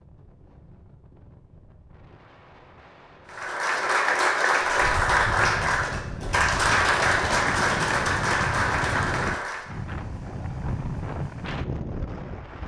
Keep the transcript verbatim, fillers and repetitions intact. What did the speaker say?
(no speech)